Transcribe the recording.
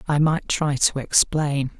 I might try to explain.